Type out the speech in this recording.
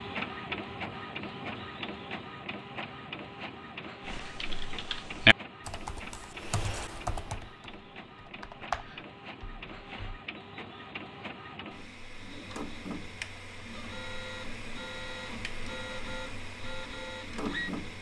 (no speech)